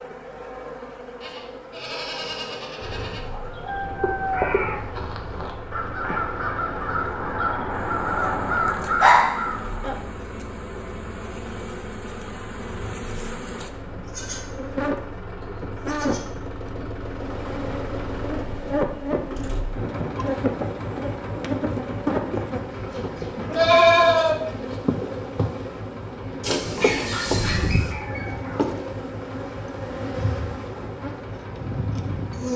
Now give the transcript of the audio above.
(no speech)